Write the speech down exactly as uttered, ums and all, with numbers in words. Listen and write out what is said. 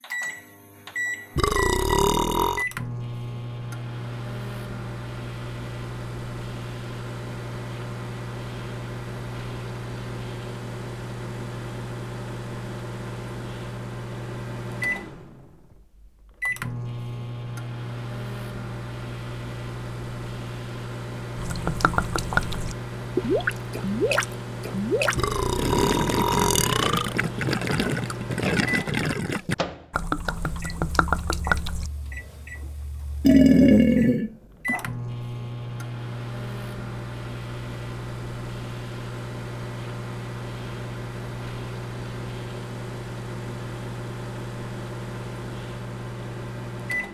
(no speech)